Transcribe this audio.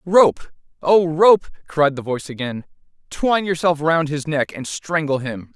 "Rope! Oh, Rope!" cried the voice again. "Twine yourself round his neck and strangle him."